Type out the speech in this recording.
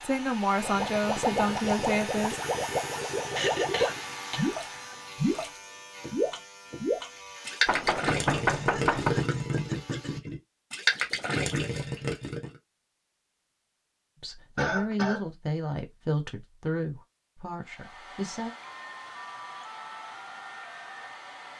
Say no more, Sancho, said Don Quixote at this. Very little daylight filtered through. Parcher, is that?